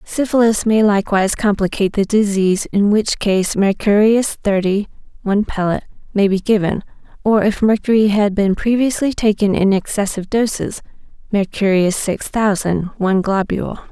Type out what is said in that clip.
Syphilis may likewise complicate the disease, in which case Mercurius 30, 1 pellet, may be given, or if mercury had been previously taken in excessive doses, Mercurius 6000, 1 globule.